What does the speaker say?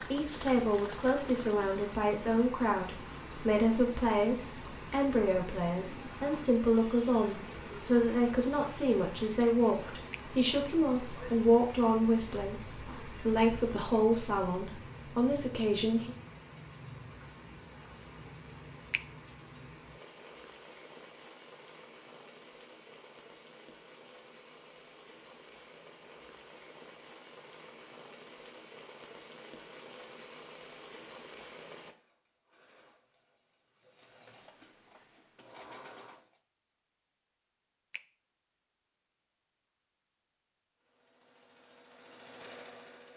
Each table was closely surrounded by its own crowd, made up of players, embryo players, and simple lookers-on, so that they could not see much as they walked. He shook him off and walked on whistling, the length of the whole salon. On this occasion,